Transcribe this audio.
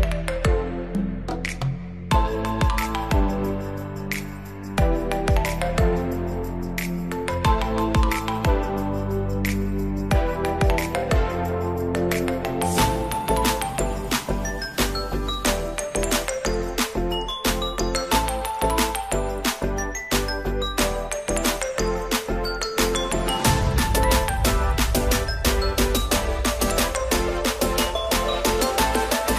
(no speech)